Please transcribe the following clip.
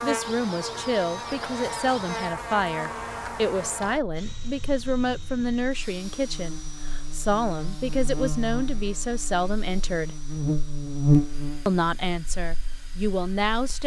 This room was chill because it seldom had a fire. It was silent because remote from the nursery and kitchen. Solemn because it was known to be so seldom entered. Will not answer. You will now stay.